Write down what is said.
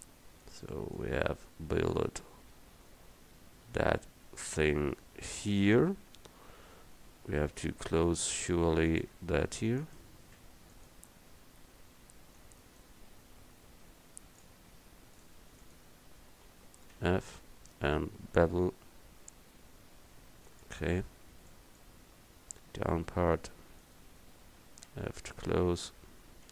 So we have built that thing here. We have to close surely that here. F and bevel. Okay. Down part. F to close.